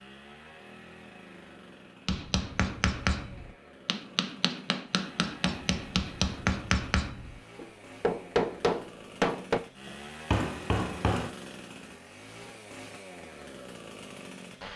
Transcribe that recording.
(no speech)